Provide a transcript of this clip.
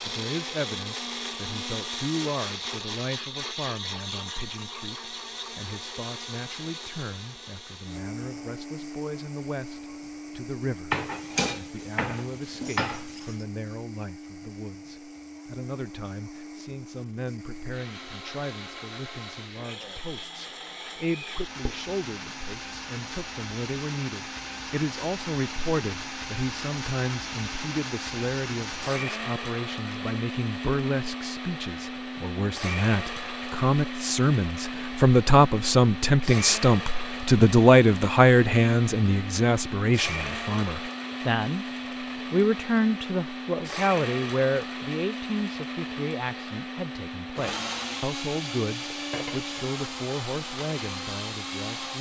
but there is evidence that he felt too large for the life of a farmhand on Pigeon Creek, and his thoughts naturally turned, after the manner of restless boys in the West, to the river as the avenue of escape from the narrow life of the woods. At another time, seeing some men preparing a contrivance for lifting some large posts, Abe quickly shouldered the posts and took them where they were needed. It is also reported that he sometimes impeded the celerity of harvest operations by making burlesque speeches, or worse than that, comic sermons, from the top of some tempting stump, to the delight of the hired hands and the exasperation of the farmer. Then we return to the locality where the 1863 accident had taken place. Household goods, which though the 4-horse wagon borrowed of Walsh